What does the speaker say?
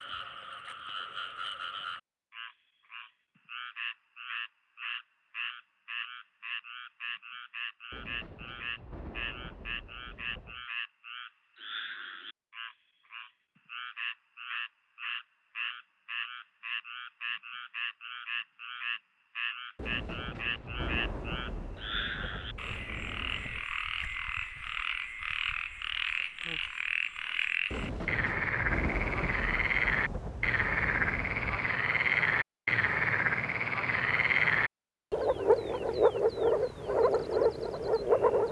(no speech)